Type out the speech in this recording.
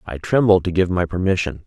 I trembled to give my permission.